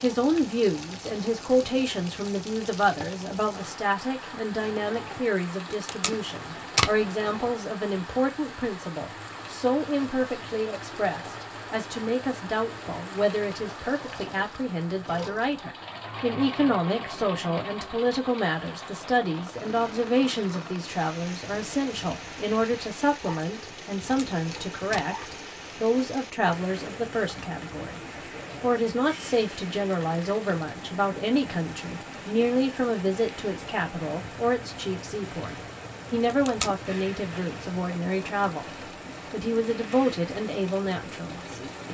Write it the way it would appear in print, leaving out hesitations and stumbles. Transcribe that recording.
His own views, and his quotations from the views of others about the static and dynamic theories of distribution, are examples of an important principle so imperfectly expressed as to make us doubtful whether it is perfectly apprehended by the writer. In economic, social, and political matters the studies and observations of these travellers are essential in order to supplement, and sometimes to correct, those of travellers of the first category. For it is not safe to generalize overmuch about any country merely from a visit to its capital or its chief seaport. He never went off the native routes of ordinary travel, but he was a devoted and able naturalist.